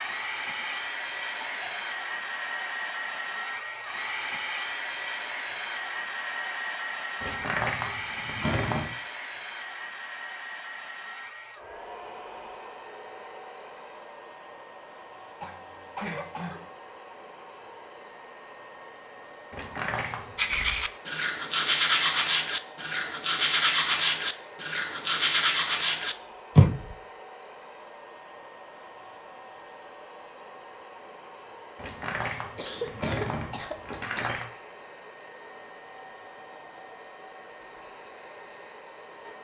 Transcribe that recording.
(no speech)